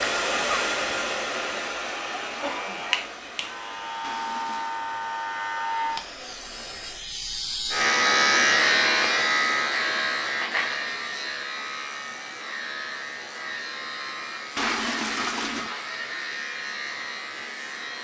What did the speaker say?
(no speech)